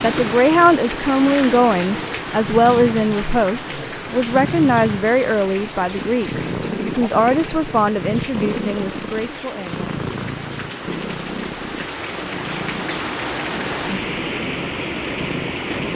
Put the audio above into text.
That the greyhound is comely in going, as well as in repose, was recognized very early by the Greeks, whose artists were fond of introducing this graceful animal